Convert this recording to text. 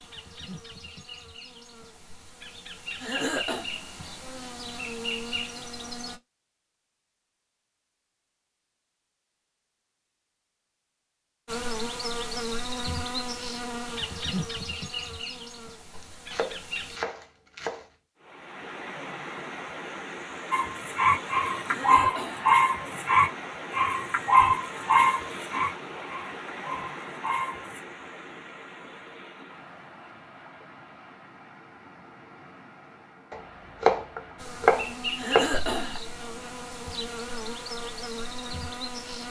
(no speech)